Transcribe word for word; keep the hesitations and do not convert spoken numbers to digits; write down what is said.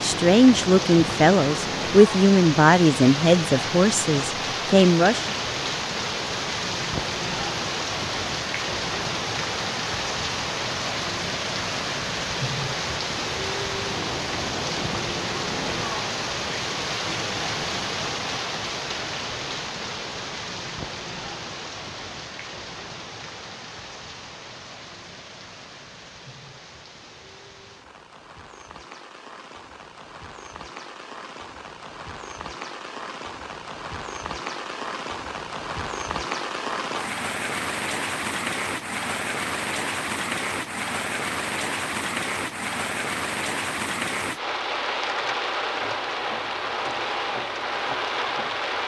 Strange-looking fellows with human bodies and heads of horses came rushing.